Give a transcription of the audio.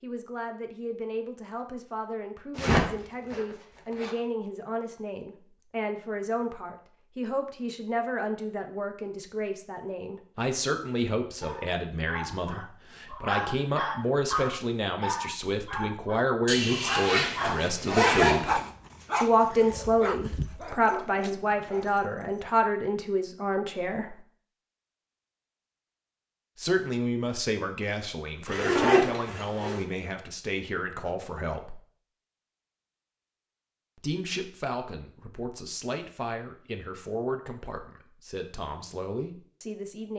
He was glad that he had been able to help his father in proving his integrity and regaining his honest name, and, for his own part, he hoped he should never undo that work and disgrace that name. "I certainly hope so," added Mary's mother. "But I came up more especially now, Mr. Swift, to inquire where you had stored the rest of the food." He walked in slowly, propped by his wife and daughter, and tottered into his armchair. "Certainly we must save our gasoline, for there's no telling how long we may have to stay here and call for help." "Steamship Falcon reports a slight fire in her forward compartment," said Tom slowly. "See this evening."